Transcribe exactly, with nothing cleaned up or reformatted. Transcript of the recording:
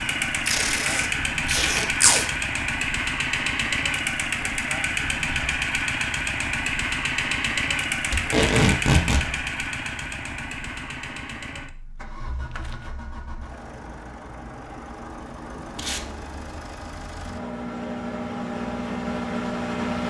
(no speech)